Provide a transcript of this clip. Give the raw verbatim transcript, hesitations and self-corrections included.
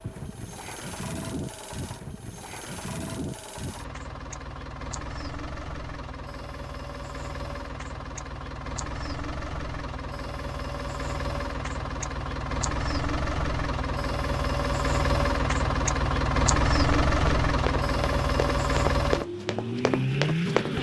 (no speech)